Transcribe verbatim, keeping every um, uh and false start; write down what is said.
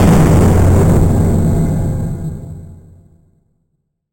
(no speech)